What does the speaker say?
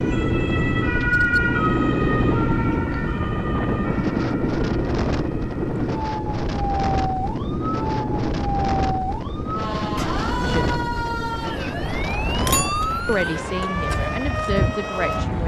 Already seen him and observed the direction